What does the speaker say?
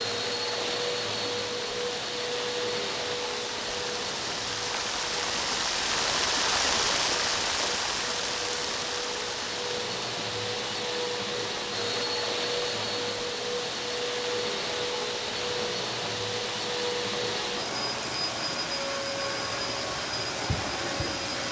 (no speech)